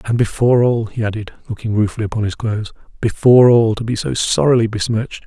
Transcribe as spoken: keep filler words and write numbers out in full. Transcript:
And before all, he added, looking ruefully upon his clothes, before all, to be so sorrily besmirched,